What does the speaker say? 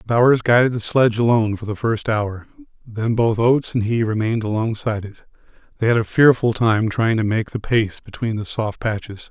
Bowers guided the sledge alone for the first hour. Then both Oates and he remained alongside it. They had a fearful time trying to make the pace between the soft patches.